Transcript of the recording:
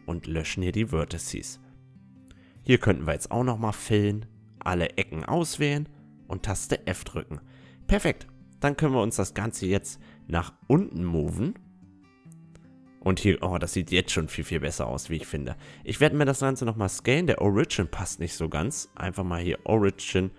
und löschen hier die Vertices. Hier könnten wir jetzt auch nochmal fillen, alle Ecken auswählen und Taste F drücken. Perfekt, dann können wir uns das Ganze jetzt nach unten moven. Und hier, oh, das sieht jetzt schon viel, viel besser aus, wie ich finde. Ich werde mir das Ganze nochmal scalen. Der Origin passt nicht so ganz. Einfach mal hier Origin